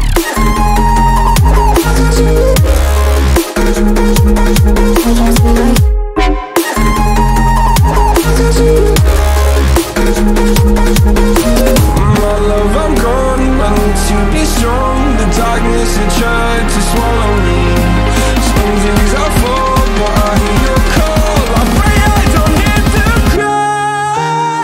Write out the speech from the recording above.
(no speech)